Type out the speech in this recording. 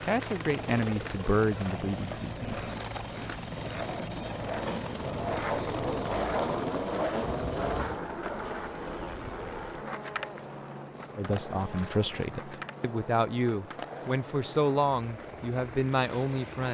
Cats are great enemies to birds in the breeding season. Or thus often frustrated. Without you, when for so long you have been my only friend.